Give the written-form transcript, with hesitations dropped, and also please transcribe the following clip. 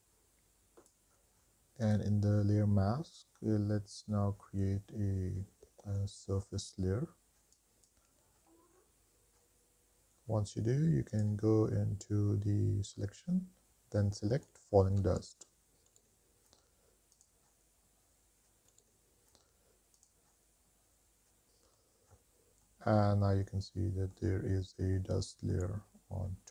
And in the layer mask, let's now create a surface layer. Once you do, you can go into the selection, then select falling dust. And now you can see that there is a dust layer on